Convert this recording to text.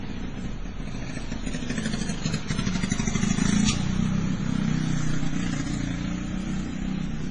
(no speech)